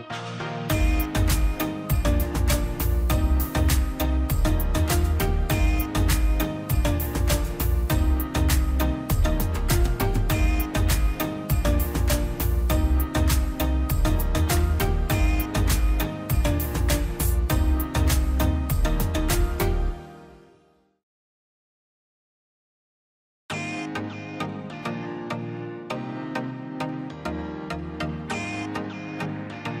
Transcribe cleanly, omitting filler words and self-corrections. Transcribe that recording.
(no speech)